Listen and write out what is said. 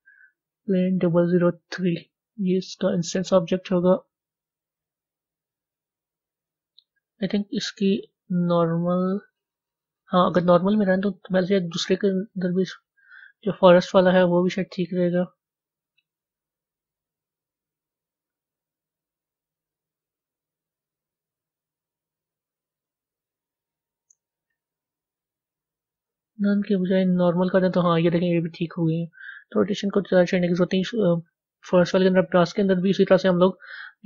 Plane 003 ये इसका instance object होगा। आई थिंक इसकी नॉर्मल, हाँ अगर नॉर्मल में रहे तो मैं से दूसरे के अंदर भी जो फॉरेस्ट वाला है वो भी शायद ठीक रहेगा। नन के बजाय नॉर्मल कर दें तो हाँ ये देखें ये भी ठीक हो गए हैं। तो रोटेशन को ज़्यादा छेड़ने की जरूरत नहीं। फॉरेस्ट वाले के अंदर, ब्रास के अंदर भी इसी तरह से हम लोग